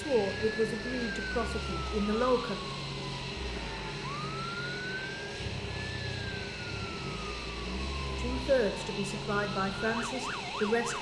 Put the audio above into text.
swore it was agreed to prosecute in the local. Two-thirds to be supplied by Francis, the rest